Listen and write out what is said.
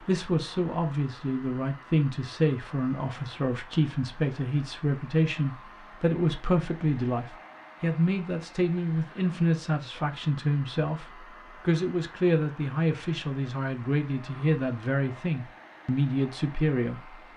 This was so obviously the right thing to say for an officer of Chief Inspector Heat's reputation that it was perfectly delightful. He had made that statement with infinite satisfaction to himself, because it was clear that the high official desired greatly to hear that very thing, immediate superior.